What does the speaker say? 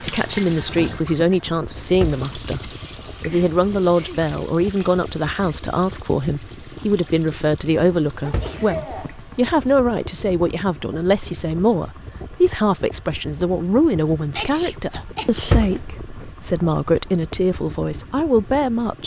To catch him in the street was his only chance of seeing the muster. If he had rung the lodge bell or even gone up to the house to ask for him, he would have been referred to the overlooker. Well, you have no right to say what you have done unless you say more. These half-expressions are what ruin a woman's character. For sake, said Margaret in a tearful voice, I will bear much.